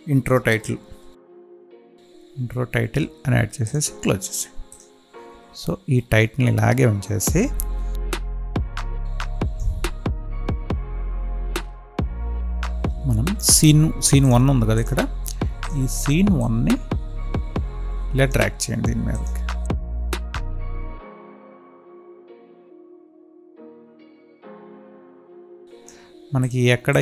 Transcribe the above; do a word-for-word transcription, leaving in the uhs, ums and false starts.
Intro title intro title అని add చేసేసి close చేసి, సో ఈ టైటిల్ని ఇలాగే ఉంచేసి మనం సీన్ సీన్ వన్ ఉంది కదా ఇక్కడ, ఈ సీన్ వన్ని ఇలా ట్రాక్ చేయండి దీని మీదకి. మనకి ఎక్కడ